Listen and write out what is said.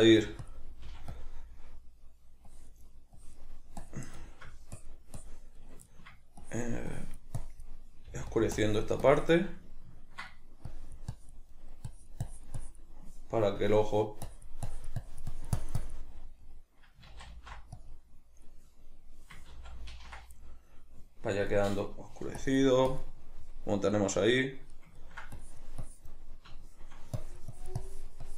Ir. Oscureciendo esta parte para que el ojo vaya quedando oscurecido, como tenemos ahí.